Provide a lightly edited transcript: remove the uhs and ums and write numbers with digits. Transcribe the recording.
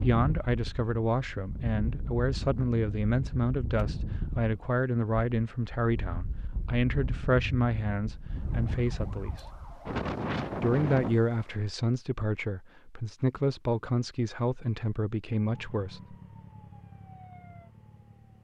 Beyond, I discovered a washroom, and, aware suddenly of the immense amount of dust I had acquired in the ride in from Tarrytown, I entered to freshen my hands and face at the least. During that year after his son's departure, Prince Nicholas Bolkonsky's health and temper became much worse.